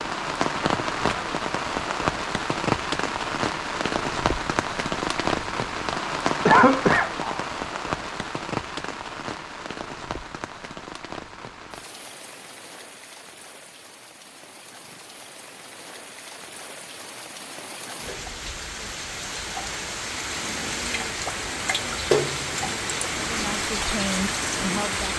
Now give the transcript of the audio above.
Change and help that.